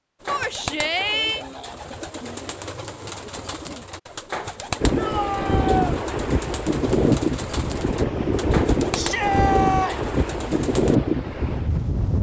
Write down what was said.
For shame! No! Shit!